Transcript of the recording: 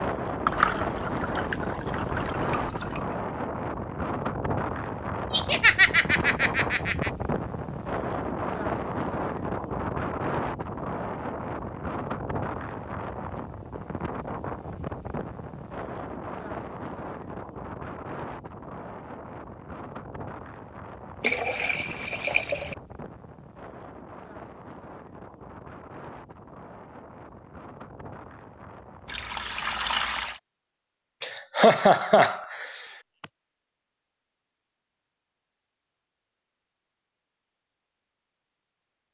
(no speech)